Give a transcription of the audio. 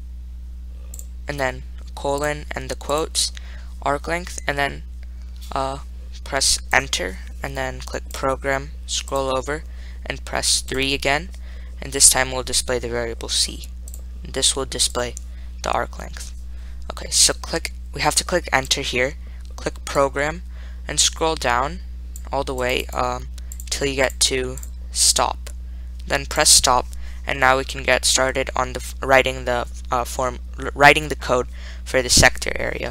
and then colon and the quotes, arc length, and then press enter, and then click program, scroll over, and press 3 again, and this time we'll display the variable c. This will display the arc length. Okay, so we have to click enter here, click program, and scroll down all the way till you get to stop. Then press stop, and now we can get started on writing the code for the sector area.